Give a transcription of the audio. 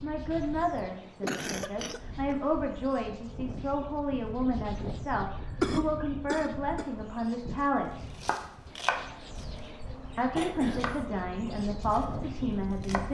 My good mother, said the princess, I am overjoyed to see so holy a woman as yourself, who will confer a blessing upon this palace. After the princess had dined and the false Fatima had been